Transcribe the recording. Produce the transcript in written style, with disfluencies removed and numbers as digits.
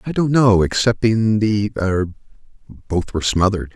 I don't know, accepting both were smothered.